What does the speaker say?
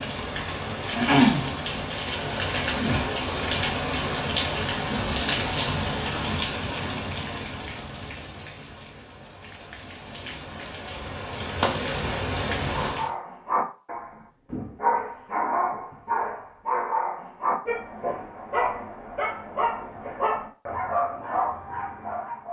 (no speech)